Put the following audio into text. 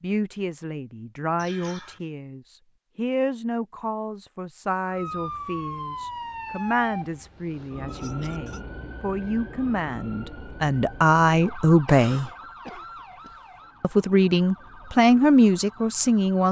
Beauteous lady, dry your tears. Here's no cause for sighs or fears. Command as freely as you may, for you command, and I obey. With reading, playing her music, or singing while